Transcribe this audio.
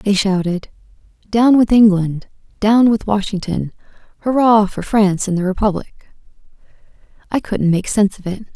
they shouted. Down with England! Down with Washington! Hurrah for France and the Republic! I couldn't make sense of it.